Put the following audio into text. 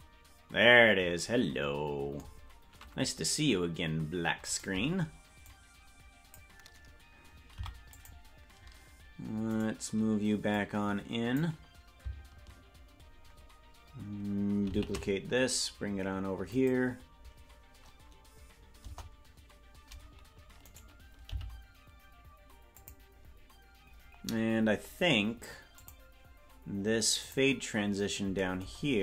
There it is. Hello. Nice to see you again, black screen. Let's move you back on in. Duplicate this, bring it on over here. And I think this fade transition down here